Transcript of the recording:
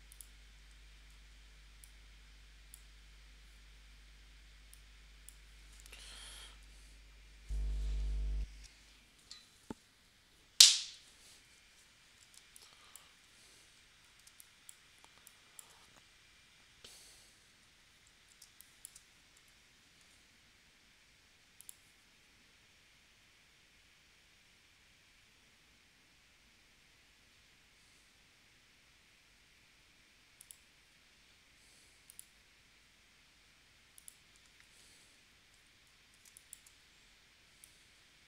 (no speech)